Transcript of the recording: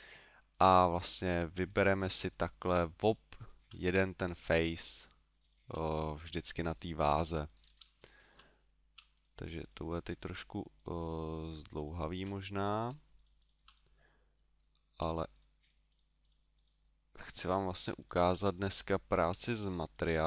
A vlastně vybereme si takhle jeden ten face vždycky na té váze. Takže to bude teď trošku zdlouhavý možná, ale chci vám vlastně ukázat dneska práci s materiálem.